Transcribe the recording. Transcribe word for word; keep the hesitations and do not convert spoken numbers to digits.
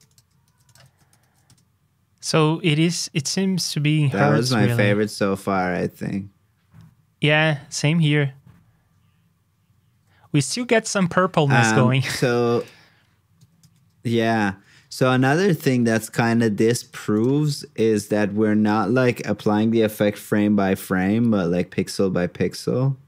So it is. It seems to be. That Hertz, was my really. favorite so far, I think. Yeah, same here. We still get some purpleness um, going. So, yeah. So another thing that's kind of disproves is that we're not like applying the effect frame by frame, but like pixel by pixel.